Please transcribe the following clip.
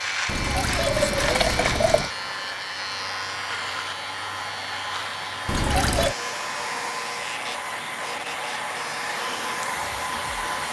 (no speech)